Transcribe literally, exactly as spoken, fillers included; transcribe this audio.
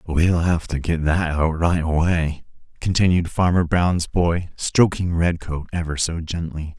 "We'll have to get that out right away," continued Farmer Brown's boy, stroking Redcoat ever so gently.